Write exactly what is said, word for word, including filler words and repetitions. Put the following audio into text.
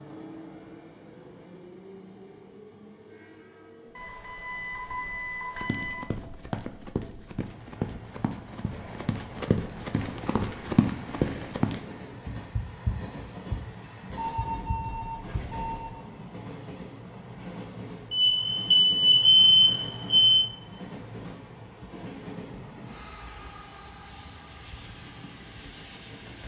(no speech)